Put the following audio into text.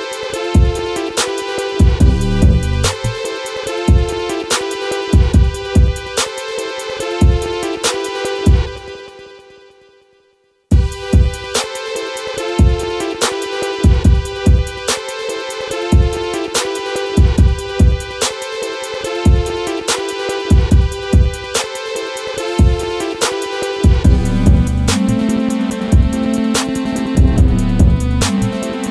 (no speech)